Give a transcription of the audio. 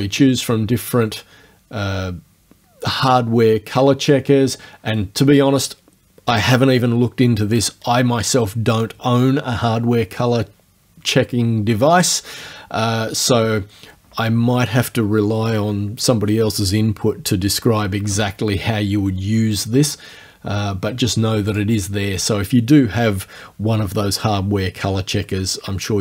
We choose from different hardware color checkers, and to be honest, I haven't even looked into this. I myself don't own a hardware color checking device, so I might have to rely on somebody else's input to describe exactly how you would use this, but just know that it is there. So if you do have one of those hardware color checkers, I'm sure